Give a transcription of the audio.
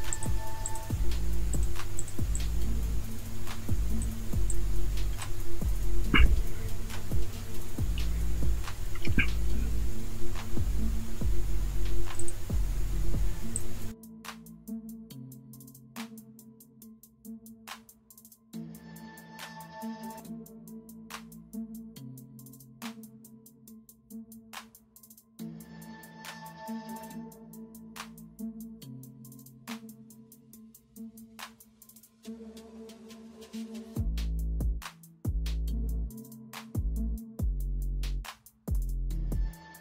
(no speech)